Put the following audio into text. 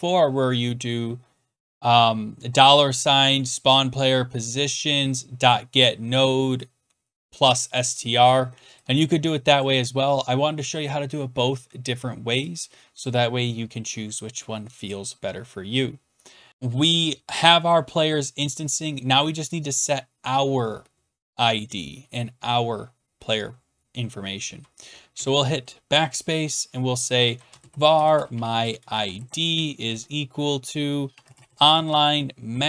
before, where you do $ spawn player positions .get node plus str, and you could do it that way as well. I wanted to show you how to do it both different ways, so that way you can choose which one feels better for you. We have our players instancing. Now we just need to set our ID and our player information. So we'll hit backspace and we'll say var my ID is equal to online